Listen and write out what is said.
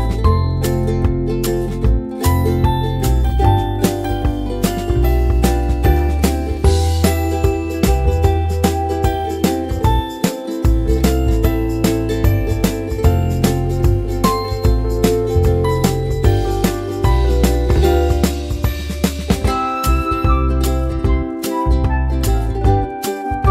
(no speech)